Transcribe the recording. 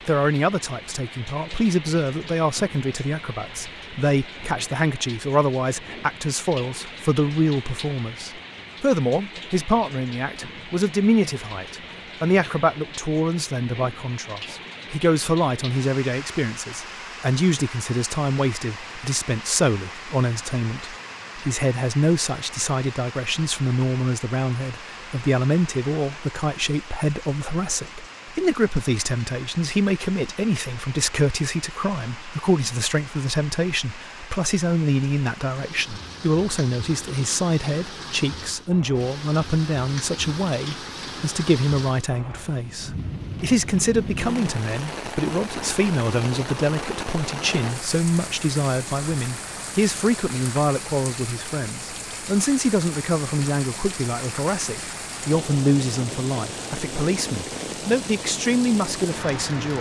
If there are any other types taking part, please observe that they are secondary to the acrobats. They catch the handkerchiefs or otherwise act as foils for the real performers. Furthermore, his partner in the act was of diminutive height, and the acrobat looked tall and slender by contrast. He goes for light on his everyday experiences, and usually considers time wasted that is spent solely on entertainment. His head has no such decided digressions from the normal as the round head of the Alimentive or the kite-shaped head of the Thoracic. In the grip of these temptations, he may commit anything from discourtesy to crime, according to the strength of the temptation, plus his own leaning in that direction. You will also notice that his side head, cheeks and jaw run up and down in such a way as to give him a right-angled face. It is considered becoming to men, but it robs its femaledoms of the delicate pointed chin so much desired by women. He is frequently in violent quarrels with his friends, and since he doesn't recover from his anger quickly like the Thoracic, he often loses them for life. Traffic policemen. Note the extremely muscular face and jaw.